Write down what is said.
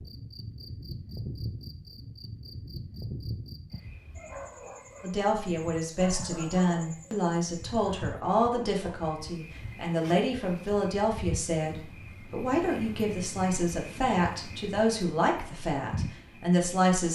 Philadelphia, what is best to be done. Eliza told her all the difficulty, and the lady from Philadelphia said, "But why don't you give the slices of fat to those who like the fat, and the slices